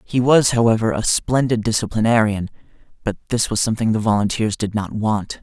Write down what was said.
He was, however, a splendid disciplinarian, but this was something the volunteers did not want.